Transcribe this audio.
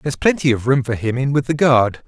There's plenty of room for him in with the guard.